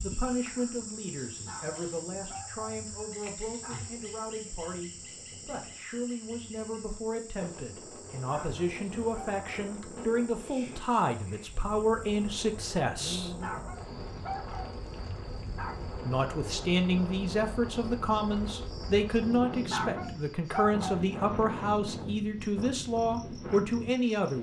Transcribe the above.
The punishment of leaders is ever the last triumph over a broken and routed party, but surely was never before attempted in opposition to a faction during the full tide of its power and success. Notwithstanding these efforts of the Commons, they could not expect the concurrence of the upper house either to this law or to any other